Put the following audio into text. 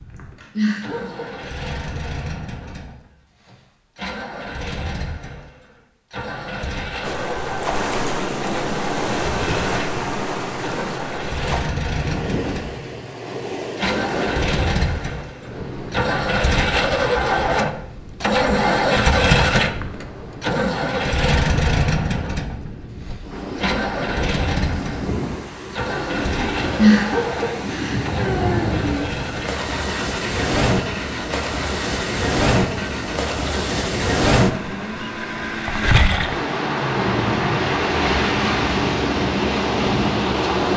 (no speech)